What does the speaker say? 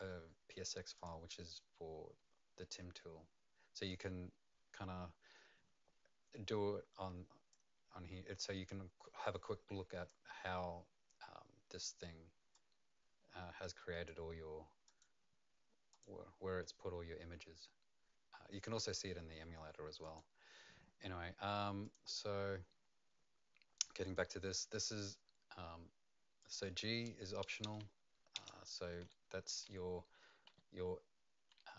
a PSX file, which is for the TIM tool. So you can kind of do it on here. So you can have a quick look at how this thing has created all your, where it's put all your images. You can also see it in the emulator as well. Anyway, so getting back to this is, so G is optional. So that's your